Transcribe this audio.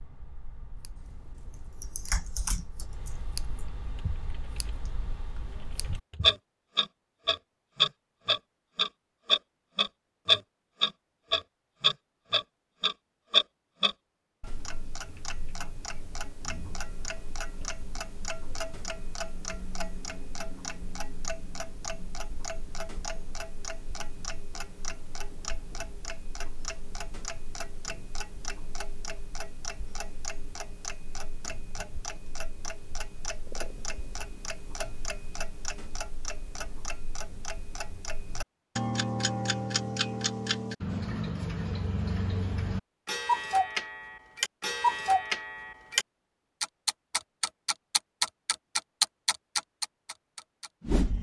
(no speech)